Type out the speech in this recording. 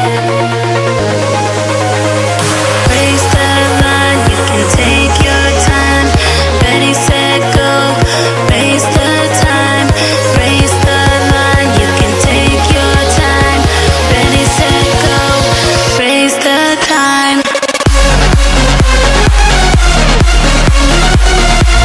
(no speech)